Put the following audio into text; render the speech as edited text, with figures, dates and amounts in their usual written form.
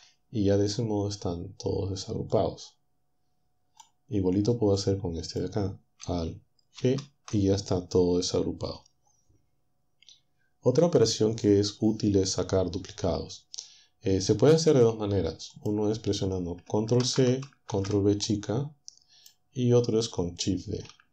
y ya de ese modo están todos desagrupados. Igualito puedo hacer con este de acá, al G, y ya está todo desagrupado. Otra operación que es útil es sacar duplicados. Se puede hacer de dos maneras. Uno es presionando Control C, Control V chica, y otro es con Shift D.